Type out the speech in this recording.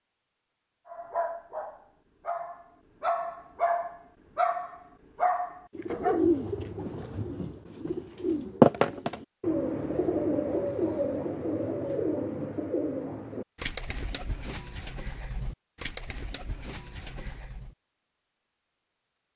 (no speech)